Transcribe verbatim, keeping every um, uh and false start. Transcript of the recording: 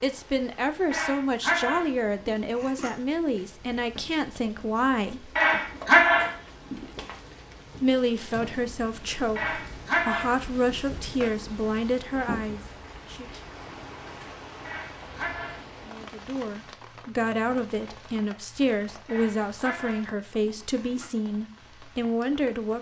It's been ever so much jollier than it was at Milly's, and I can't think why." Milly felt herself choke. A hot rush of tears blinded her eyes. She near the door, got out of it and upstairs without suffering her face to be seen, and wondered what